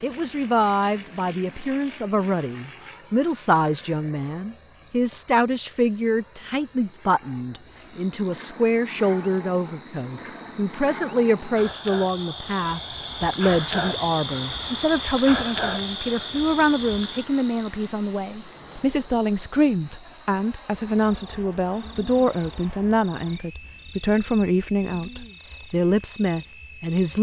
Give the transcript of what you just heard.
It was revived by the appearance of a ruddy, middle-sized young man, his stoutish figure tightly buttoned into a square-shouldered overcoat, who presently approached along the path that led to the arbor. Instead of troubling to answer him, Peter flew around the room, taking the mantelpiece on the way. Mrs. Darling screamed, and, as if in answer to a bell, the door opened and Nana entered, returned from her evening out. Their lips met, and his